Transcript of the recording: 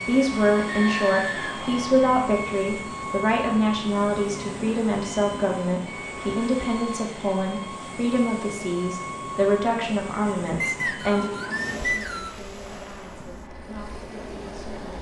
These were, in short, peace without victory, the right of nationalities to freedom and self-government, the independence of Poland, freedom of the seas, the reduction of armaments, and